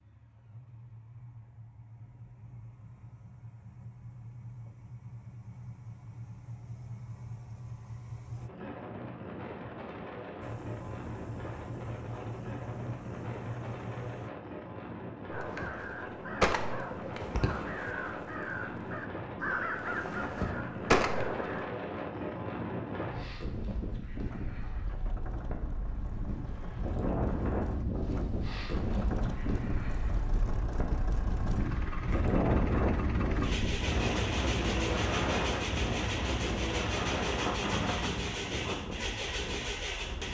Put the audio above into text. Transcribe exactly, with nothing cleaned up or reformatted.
(no speech)